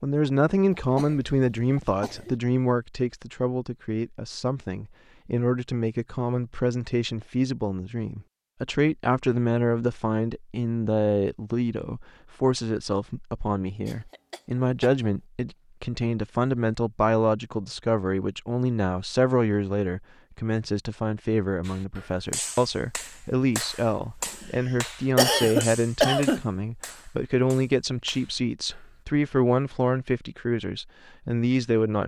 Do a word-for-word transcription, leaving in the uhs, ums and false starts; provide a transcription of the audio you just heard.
When there is nothing in common between the dream thoughts, the dream work takes the trouble to create a something in order to make a common presentation feasible in the dream. A trait after the manner of the find in the Lido forces itself upon me here. In my judgment, it contained a fundamental biological discovery which only now, several years later, commences to find favor among the professors. Also, Elise L. and her fiancé had intended coming, but could only get some cheap seats, three for one floor and fifty cruisers, and these they would not